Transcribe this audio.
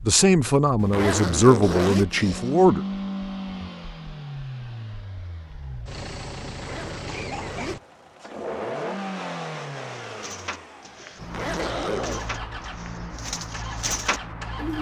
The same phenomena was observable in the chief warder.